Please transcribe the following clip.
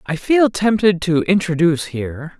I feel tempted to introduce here